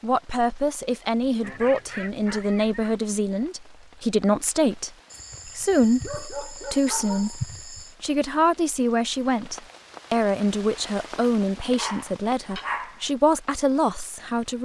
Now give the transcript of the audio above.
What purpose, if any, had brought him into the neighbourhood of Zealand, he did not state. Soon, too soon, she could hardly see where she went. Error into which her own impatience had led her, she was at a loss how to